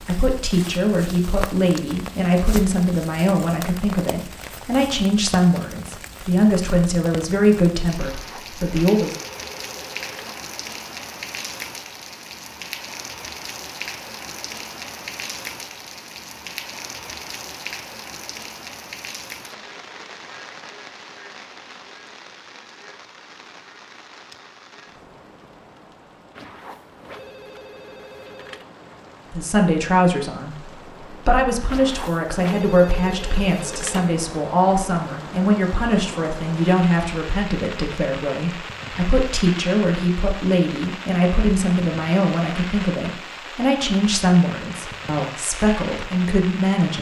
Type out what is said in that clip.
I put teacher where he put lady, and I put in something of my own when I could think of it, and I changed some words. The youngest twin sailor was very good-tempered, but the oldest... Sunday trousers on. But I was punished for it because I had to wear patched pants to Sunday school all summer, and when you're punished for a thing, you don't have to repent of it, declared Willie. I put teacher where he put lady, and I put in something of my own when I could think of it, and I changed some words. Speckled and couldn't manage it.